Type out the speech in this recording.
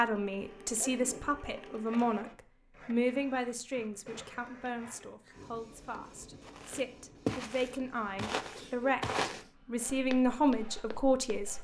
on me to see this puppet of a monarch, moving by the strings which Count Bernstorff holds fast, sit, with vacant eye, erect, receiving the homage of courtiers